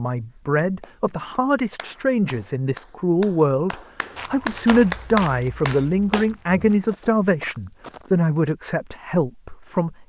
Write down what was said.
my bread of the hardest strangers in this cruel world, I would sooner die from the lingering agonies of starvation than I would accept help from